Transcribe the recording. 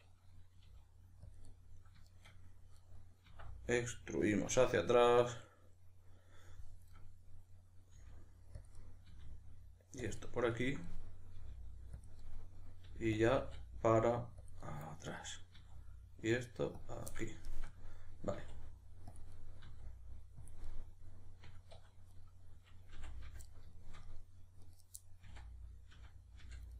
Extruimos hacia atrás. Y esto por aquí. Y ya para atrás. Y esto aquí. Vale.